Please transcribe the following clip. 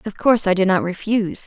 Of course I did not refuse.